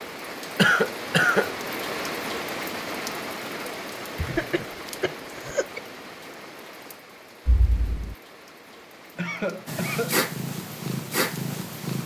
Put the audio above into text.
(no speech)